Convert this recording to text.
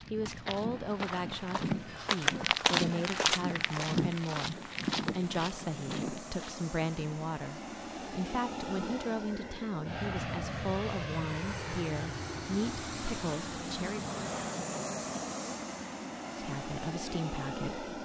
He was called over Bagshot Heath, where the natives scattered more and more, and Josh Sahib took some brandy and water. In fact, when he drove into town, he was as full of wine, beer, meat, pickles, cherry of a steam packet,